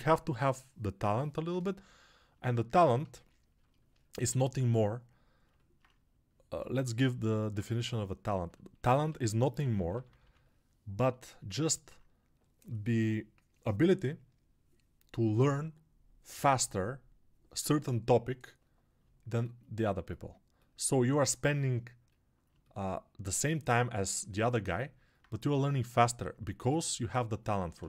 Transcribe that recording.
have to have the talent a little bit, and the talent is nothing more. Let's give the definition of a talent. Talent is nothing more but just the ability to learn faster a certain topic than the other people. So you are spending the same time as the other guy, but you are learning faster because you have the talent for